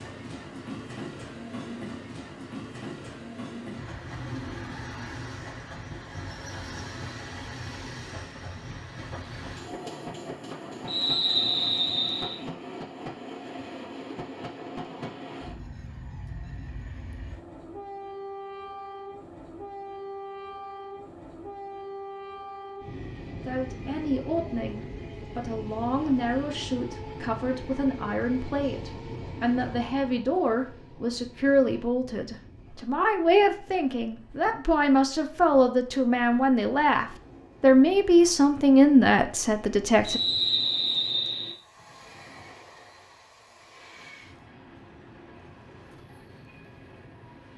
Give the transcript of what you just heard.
Without any opening, but a long, narrow chute covered with an iron plate, and that the heavy door was securely bolted. To my way of thinking, that boy must have followed the two men when they left. There may be something in that, said the detective.